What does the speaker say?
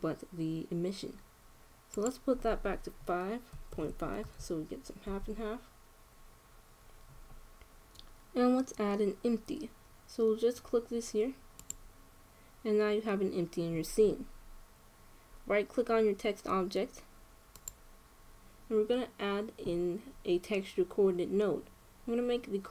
but the emission. So let's put that back to 5.5 so we get some half and half. And let's add an empty. So we'll just click this here, and now you have an empty in your scene. Right click on your text object, and we're going to add in a texture coordinate node. I'm going to make the